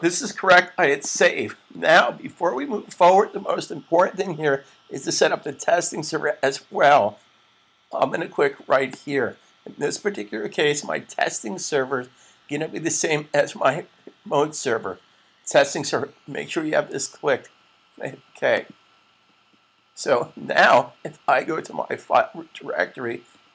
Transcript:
This is correct. I hit save. Now, before we move forward, the most important thing here is to set up the testing server as well. I'm going to click right here. In this particular case, my testing server is going to be the same as my remote server. Testing server, make sure you have this clicked. Okay. So now, if I go to my file directory,